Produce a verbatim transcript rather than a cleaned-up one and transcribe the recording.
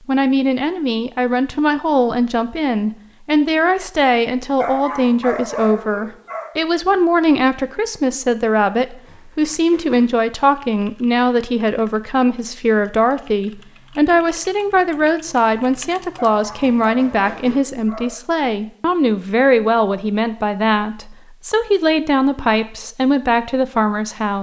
When I meet an enemy, I run to my hole and jump in, and there I stay until all danger is over." "It was one morning after Christmas," said the Rabbit, who seemed to enjoy talking now that he had overcome his fear of Dorothy, "and I was sitting by the roadside when Santa Claus came riding back in his empty sleigh." Tom knew very well what he meant by that, so he laid down the pipes and went back to the farmer's house.